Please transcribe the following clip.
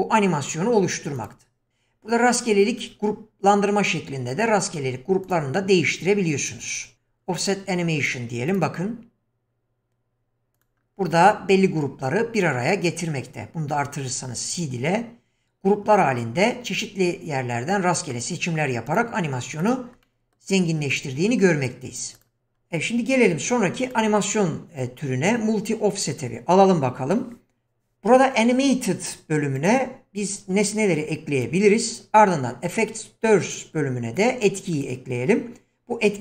bu animasyonu oluşturmaktı. Burada rastgelelik gruplandırma şeklinde de rastgelelik gruplarını da değiştirebiliyorsunuz. Offset Animation diyelim, bakın. Burada belli grupları bir araya getirmekte. Bunu da artırırsanız seed ile gruplar halinde çeşitli yerlerden rastgele seçimler yaparak animasyonu zenginleştirdiğini görmekteyiz. Şimdi gelelim sonraki animasyon türüne, multi offset'e bir alalım bakalım. Burada animated bölümüne biz nesneleri ekleyebiliriz. Ardından effectors bölümüne de etkiyi ekleyelim. Bu etki